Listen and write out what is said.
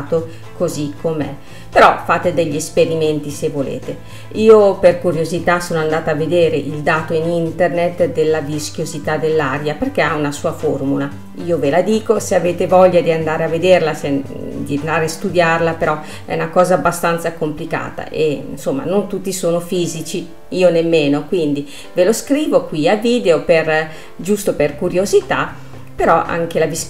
così com'è, però fate degli esperimenti se volete. Io per curiosità sono andata a vedere il dato in internet della vischiosità dell'aria, perché ha una sua formula. Io ve la dico, se avete voglia di andare a vederla, di andare a studiarla, però è una cosa abbastanza complicata e insomma non tutti sono fisici, io nemmeno, quindi ve lo scrivo qui a video giusto per curiosità. Però anche la vischiosità